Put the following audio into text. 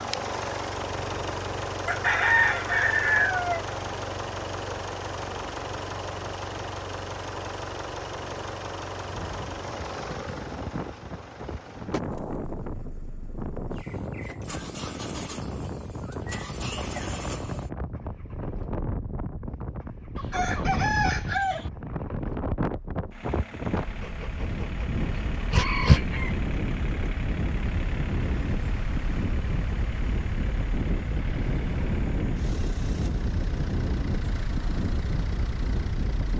(no speech)